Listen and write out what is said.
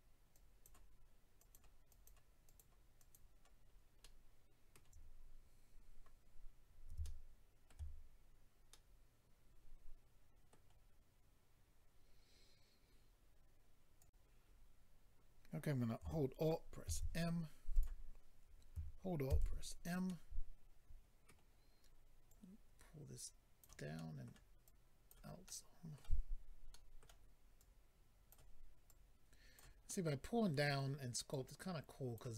Okay, I'm going to hold Alt, press M. Hold Alt, press M. Pull this down and out some. See, by pulling down and sculpt, it's kind of cool because